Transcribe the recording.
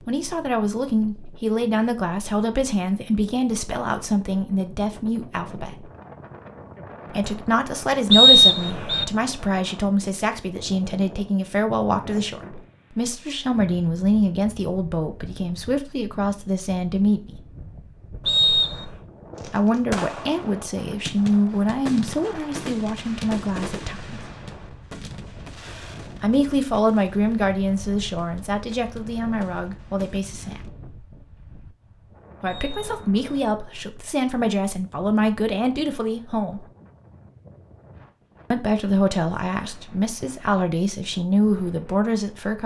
When he saw that I was looking, he laid down the glass, held up his hand, and began to spell out something in the deaf-mute alphabet. And took not the slightest notice of me. To my surprise, she told Mrs. Saxby that she intended taking a farewell walk to the shore. Mr. Shelmardine was leaning against the old boat, but he came swiftly across to the sand to meet me. I wonder what Aunt would say if she knew what I am so earnestly watching through my glass at times. I meekly followed my grim guardians to the shore and sat dejectedly on my rug while they paced the sand. So I picked myself meekly up, shook the sand from my dress, and followed my good aunt dutifully home. Went back to the hotel. I asked Mrs. Allardyce if she knew who the boarders at Fur